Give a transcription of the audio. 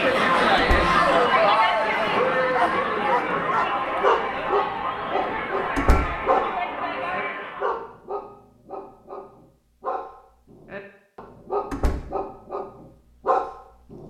(no speech)